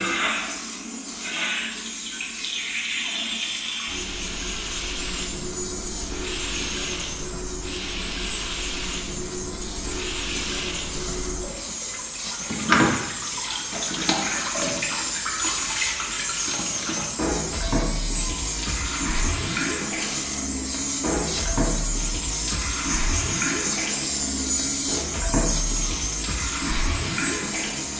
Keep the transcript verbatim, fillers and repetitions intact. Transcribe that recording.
(no speech)